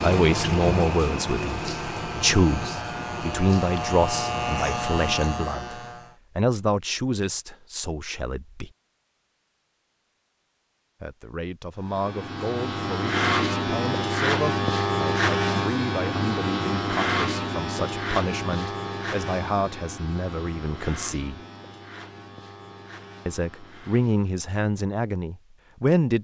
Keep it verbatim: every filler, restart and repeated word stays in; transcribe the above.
I waste no more words with thee. Choose between thy dross and thy flesh and blood, and as thou choosest, so shall it be. At the rate of a mark of gold for each six pounds of silver, thou shalt free thy unbelieving carcass from such punishment as thy heart has never even conceived. Isaac, wringing his hands in agony, when did